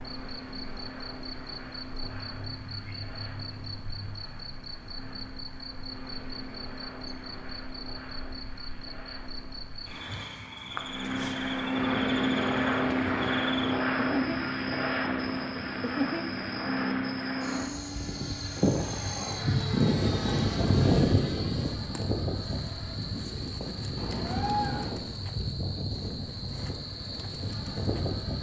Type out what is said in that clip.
(no speech)